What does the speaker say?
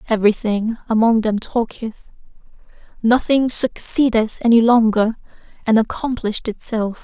Everything among them talketh. Nothing succeedeth any longer, and accomplished itself.